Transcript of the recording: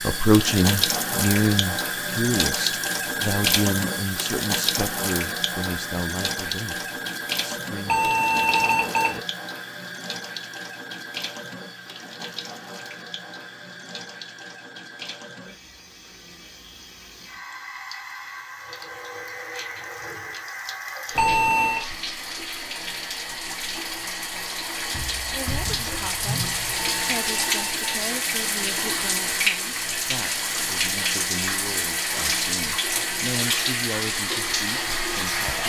Approaching, nearing, curious, thou dim, uncertain spectre, whereas thou light within. Man's physiology to speak and talk